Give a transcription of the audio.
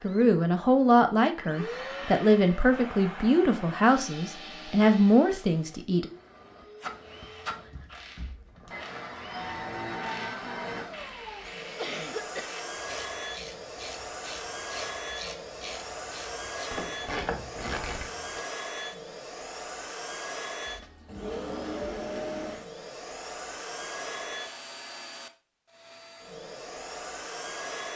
Peru and a whole lot like her that live in perfectly beautiful houses and have more things to eat.